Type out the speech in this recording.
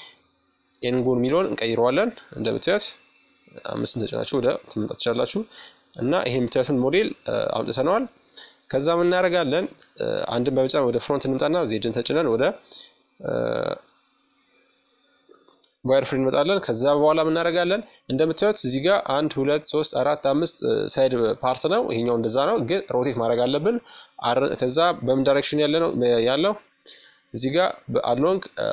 ኤን ጎን ሚሊዮን እንቀይረዋለን እንደምታዩት 5 ተጨናችሁ ወደ ትምጣ ትችላላችሁ እና ይሄ የምታዩትን ሞዴል አምጥተናል ከዛ ምን እናደርጋለን አንድን በመጫን ወደ ፍሮንት እንምጣና ዜድን ተጭነን ወደ ዋየር ፍሬም እንመጣለን ከዛ በኋላ ምን እናደርጋለን እንደምታዩት እዚህ ጋር 1 2 3 4 5 ሳይድ ፓርት ነው ይሄኛው እንደዛ ነው ግን ሮቴት ማድረግ አለብን ከዛ በምን ዳይሬክሽን ያለው እዚህ ጋር በአሎንግ